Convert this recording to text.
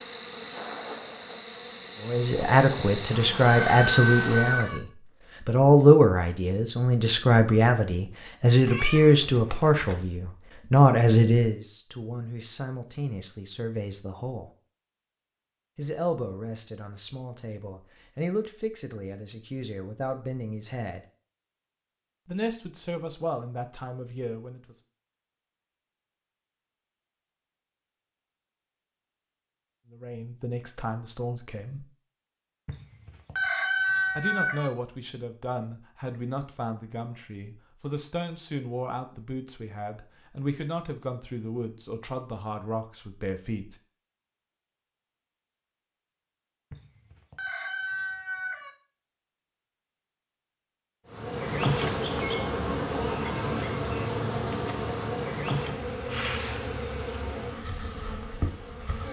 Nor is it adequate to describe absolute reality. But all lower ideas only describe reality as it appears to a partial view, not as it is to one who simultaneously surveys the whole. His elbow rested on a small table, and he looked fixedly at his accuser without bending his head. The nest would serve us well in that time of year when it was... the rain the next time the storms came. I do not know what we should have done had we not found the gum tree, for the stones soon wore out the boots we had, and we could not have gone through the woods or trod the hard rocks with bare feet.